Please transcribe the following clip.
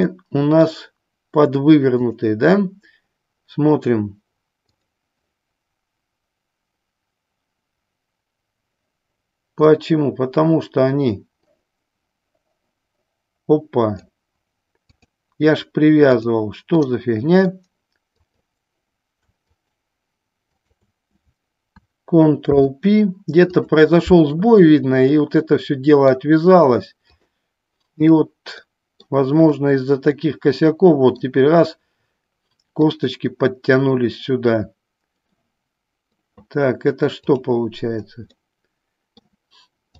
у нас подвывернутые, да? Смотрим. Почему? Потому что они... Опа. Я ж привязывал. Что за фигня? Ctrl-P. Где-то произошел сбой, видно, и вот это все дело отвязалось. И вот, возможно, из-за таких косяков, вот теперь раз, косточки подтянулись сюда. Так, это что получается?